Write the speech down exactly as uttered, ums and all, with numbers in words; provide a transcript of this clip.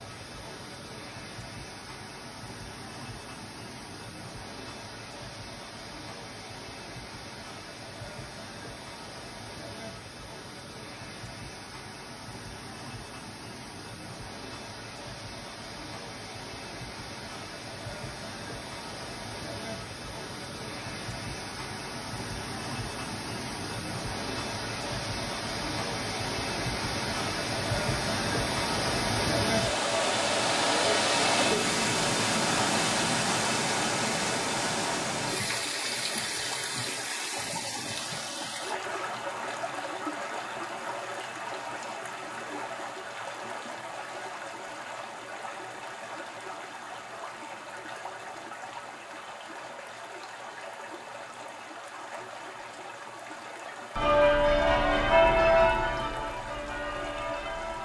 (no speech)